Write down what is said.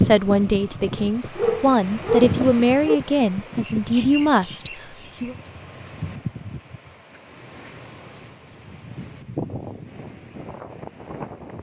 said one day to the king, "one, that if you will marry again, as indeed you must, you will